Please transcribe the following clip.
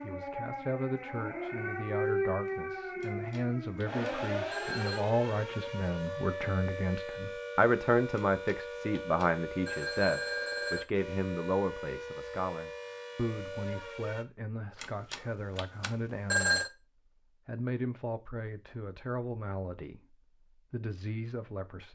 He was cast out of the church into the outer darkness, and the hands of every priest and of all righteous men were turned against him. I returned to my fixed seat behind the teacher's desk, which gave him the lower place of a scholar. Food, when he fled in the Scotch heather like a hunted animal, had made him fall prey to a terrible malady, the disease of leprosy.